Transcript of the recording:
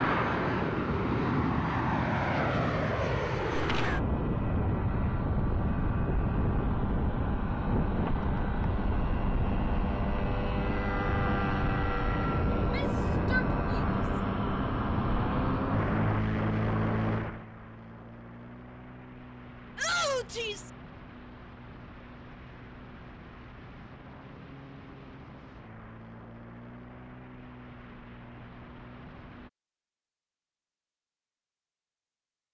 Oh, jeez!